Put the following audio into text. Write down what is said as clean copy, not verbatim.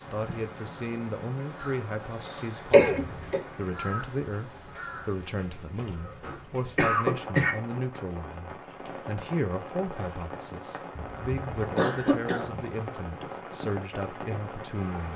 thought he had foreseen the only three hypotheses possible: the return to the earth, the return to the moon, or stagnation on the neutral line. And here a fourth hypothesis, big with all the terrors of the infinite, surged up inopportunely.